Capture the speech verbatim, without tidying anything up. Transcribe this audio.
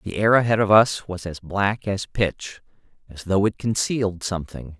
The air ahead of us was as black as pitch, as though it concealed something.